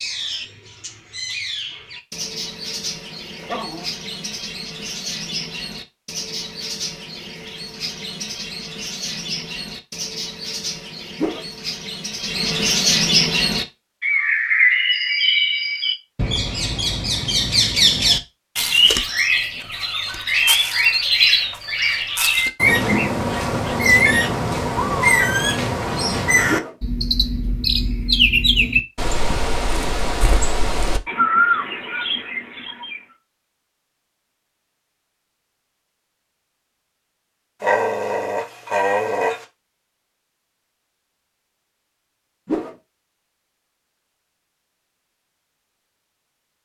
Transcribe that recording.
(no speech)